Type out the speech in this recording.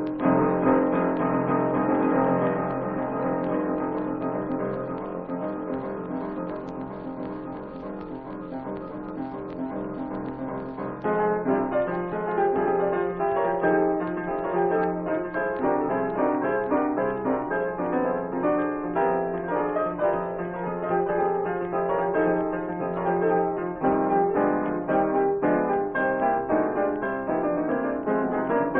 (no speech)